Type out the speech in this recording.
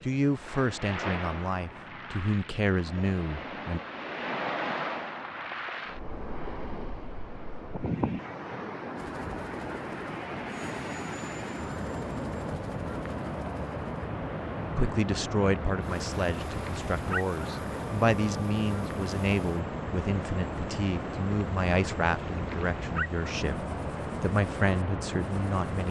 To you first entering on life, to whom care is new, and quickly destroyed part of my sledge to construct oars, and by these means was enabled, with infinite fatigue, to move my ice raft in the direction of your ship, that my friend had certainly not many